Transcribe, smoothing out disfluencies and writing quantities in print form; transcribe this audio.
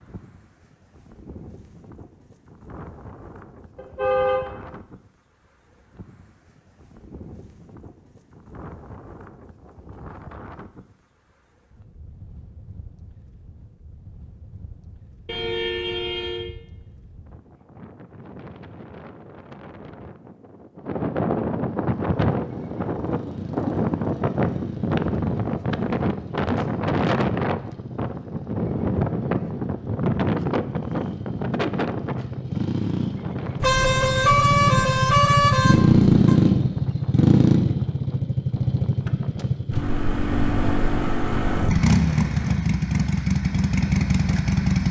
(no speech)